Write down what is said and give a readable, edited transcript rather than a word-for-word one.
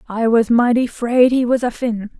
I was mighty 'fraid he was a Finn.